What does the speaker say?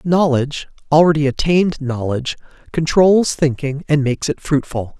Knowledge, already attained knowledge, controls thinking and makes it fruitful.